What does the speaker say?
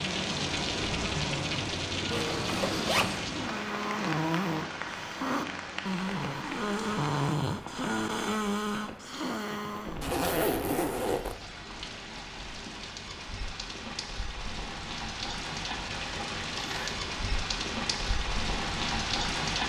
(no speech)